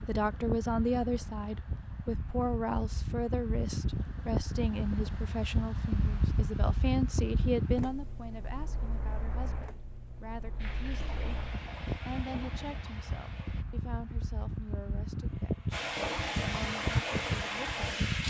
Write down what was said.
The doctor was on the other side, with poor Ralph's further wrist resting in his professional fingers. Isabel fancied he had been on the point of asking about her husband, rather confusedly, and then had checked himself. She found herself near a rustic bench. A moment after she had looked at it,